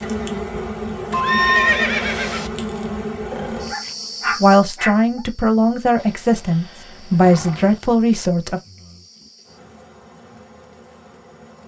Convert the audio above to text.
whilst trying to prolong their existence by the dreadful resort of